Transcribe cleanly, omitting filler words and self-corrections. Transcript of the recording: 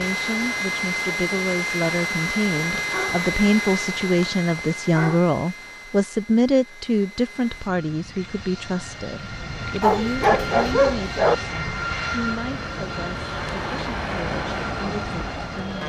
which Mr. Bigelow's letter contained of the painful situation of this young girl was submitted to different parties who could be trusted, with a view of finding a person who might possess sufficient courage to undertake